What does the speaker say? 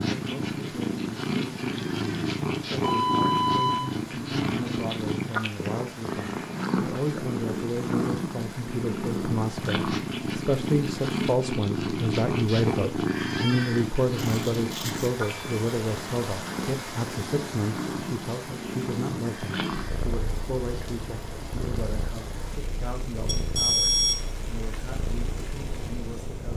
Always wonder if the way people call computer first MOSFET, especially such false ones as that you write about. I mean the report of my brother's betrothal to the widow Rostova. Yet, after 6 months, she felt that she did not love him. She would have full right to reject her. She was at a house $6,000 salary, and was not leaving.